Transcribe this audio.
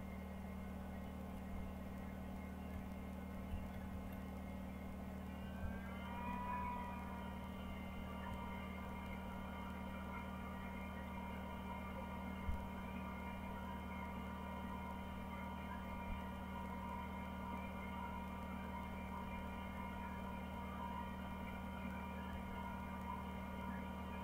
(no speech)